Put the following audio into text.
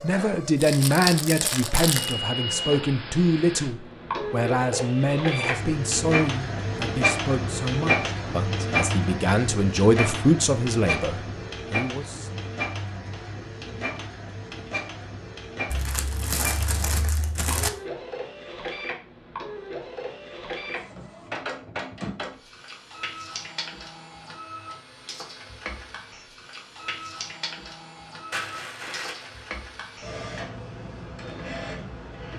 Never did any man yet repent of having spoken too little, whereas many have been sorry that they spoke so much. But as he began to enjoy the fruits of his labor, he was...